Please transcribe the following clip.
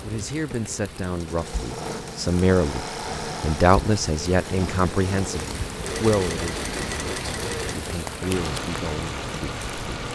What has here been set down roughly, summarily, and doubtless as yet incomprehensibly, will it is and clearly be going